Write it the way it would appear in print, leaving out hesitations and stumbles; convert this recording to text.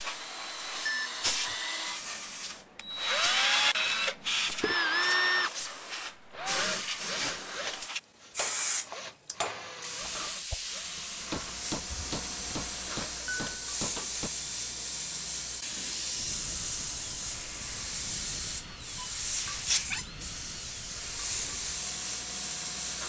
(no speech)